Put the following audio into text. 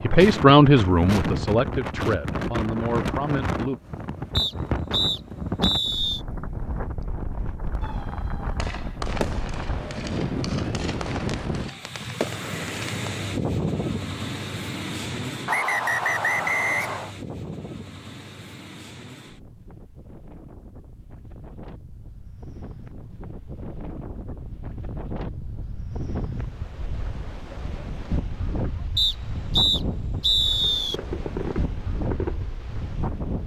He paced round his room with a selective tread upon the more prominent loop.